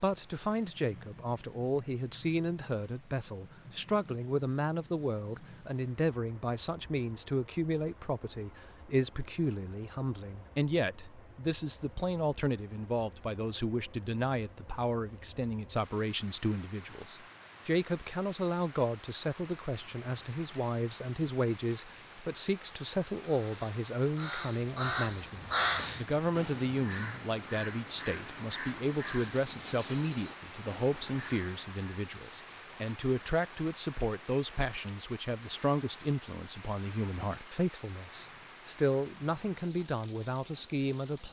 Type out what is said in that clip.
But to find Jacob, after all he had seen and heard at Bethel, struggling with a man of the world and endeavouring by such means to accumulate property, is peculiarly humbling. And yet, this is the plain alternative involved by those who wish to deny it the power of extending its operations to individuals. Jacob cannot allow God to settle the question as to his wives and his wages, but seeks to settle all by his own cunning and management. The government of the Union, like that of each state, must be able to address itself immediately to the hopes and fears of individuals, and to attract to its support those passions which have the strongest influence upon the human heart. Faithfulness. Still, nothing can be done without a scheme and a